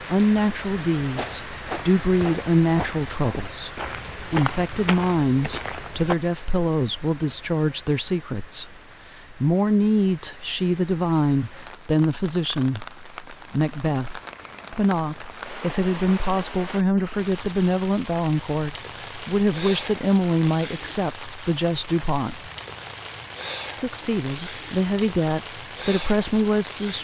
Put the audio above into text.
Unnatural deeds do breed unnatural troubles. Infected minds to their deaf pillows will discharge their secrets. More needs she the divine than the physician. Macbeth. Pinnock, if it had been possible for him to forget the benevolent Valancourt, would have wished that Emily might accept the just Du Pont. Succeeded. The heavy debt that oppressed me was